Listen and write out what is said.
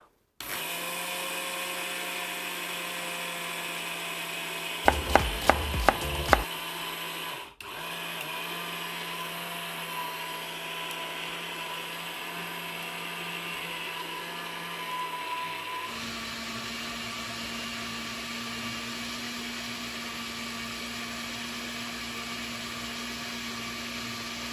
(no speech)